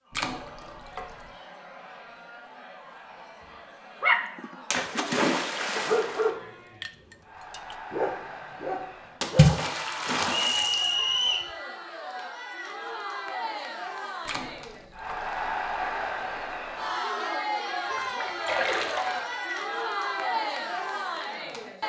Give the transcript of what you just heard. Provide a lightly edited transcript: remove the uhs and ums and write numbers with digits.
(no speech)